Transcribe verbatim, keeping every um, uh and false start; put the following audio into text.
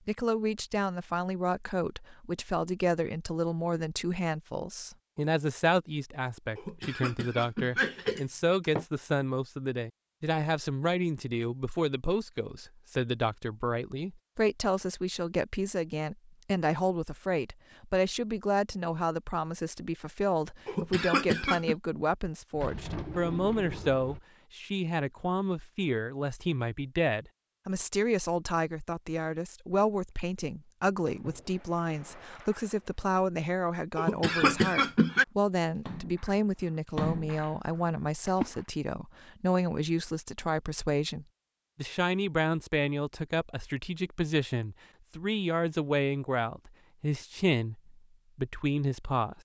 Nicola reached down the finely wrought coat, which fell together into little more than two handfuls. It has a southeast aspect, she turned to the doctor, and so gets the sun most of the day. Did I have some writing to do before the post goes? Said the doctor brightly. Freight tells us we shall get Pisa again, and I hold with the freight, but I should be glad to know how the promise is to be fulfilled if we don't get plenty of good weapons forged. For a moment or so, she had a qualm of fear lest he might be dead. A mysterious old tiger, thought the artist, well worth painting, ugly, with deep lines, looks as if the plow and the harrow had gone over his heart. Well then, to be plain with you, Niccolo mio, I want it myself, said Tito, knowing it was useless to try persuasion. The shiny brown spaniel took up a strategic position three yards away and growled, his chin between his paws.